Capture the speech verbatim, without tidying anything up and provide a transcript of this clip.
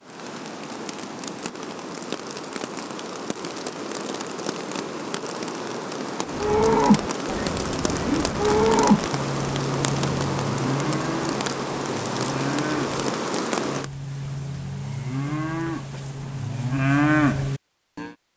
(no speech)